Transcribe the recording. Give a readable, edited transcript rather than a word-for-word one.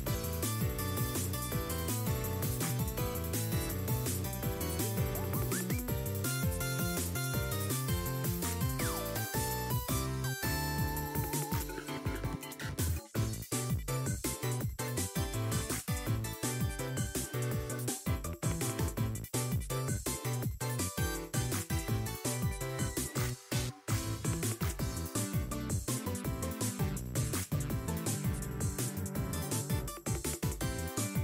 (no speech)